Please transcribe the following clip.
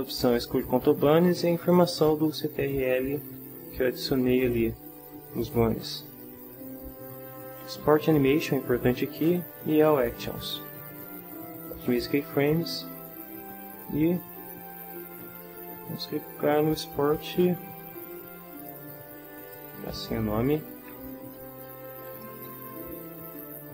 opção excluir control banners e a informação do CTRL que eu adicionei ali nos banners. Export Animation é importante aqui e All Actions. Otimize Keyframes e vamos clicar no Export, assim o nome.